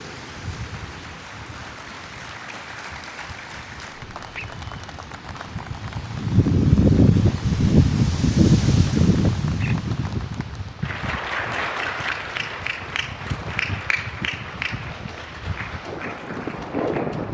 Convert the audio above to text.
(no speech)